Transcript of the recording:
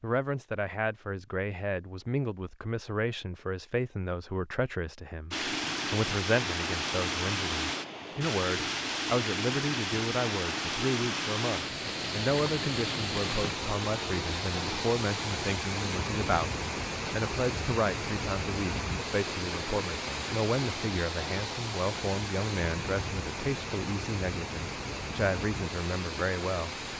The reverence that I had for his gray head was mingled with commiseration for his faith in those who were treacherous to him, and with resentment against those who injured him. In a word, I was at liberty to do what I would for 3 weeks or a month, and no other conditions were imposed upon my freedom than the before-mentioned thinking and looking about me, and a pledge to write 3 times a week and faithfully report myself. Know when the figure of a handsome, well-formed young man dressed with a tasteful, easy negligence, which I have reason to remember very well,